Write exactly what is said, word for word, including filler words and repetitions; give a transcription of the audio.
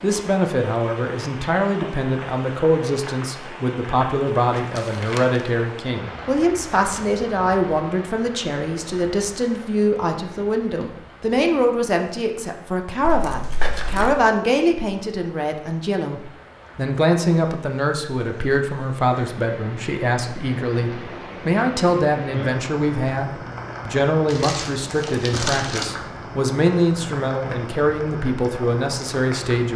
This benefit, however, is entirely dependent on the coexistence with the popular body of an hereditary king. William's fascinated eye wandered from the cherries to the distant view out of the window. The main road was empty except for a caravan, a caravan gaily painted in red and yellow. Then glancing up at the nurse who had appeared from her father's bedroom, she asked eagerly, "May I tell Dad an adventure we've had?" Generally much restricted in practice, was mainly instrumental in carrying the people through a necessary stage of